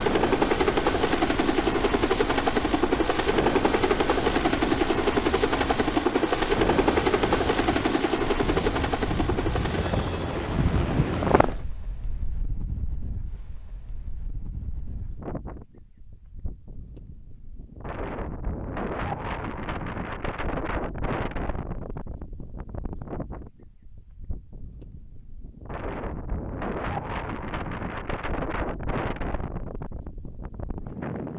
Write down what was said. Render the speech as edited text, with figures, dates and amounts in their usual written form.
(no speech)